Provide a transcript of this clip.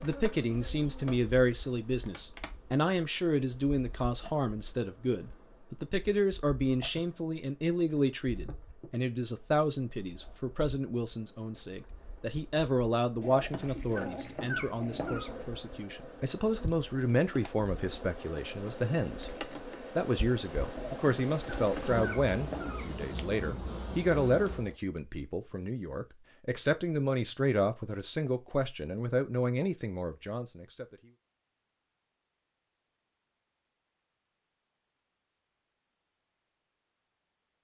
The picketing seems to me a very silly business, and I am sure it is doing the cause harm instead of good. But the picketers are being shamefully and illegally treated, and it is 1,000 pities, for President Wilson's own sake, that he ever allowed the Washington authorities to enter on this course of persecution. I suppose the most rudimentary form of his speculation was the hens. That was years ago. Of course, he must have felt proud when, a few days later, he got a letter from the Cuban people from New York, accepting the money straight off without a single question and without knowing anything more of Johnson except that he...